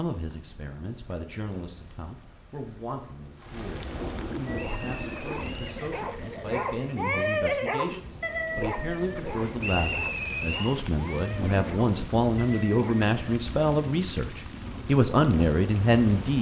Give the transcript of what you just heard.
Some of his experiments, by the journalist's account, were wantonly cruel. He had perhaps furthered his social peace by abandoning his investigations, but he apparently preferred the latter, as most men would who have once fallen under the overmastering spell of research. He was unmarried, and had indeed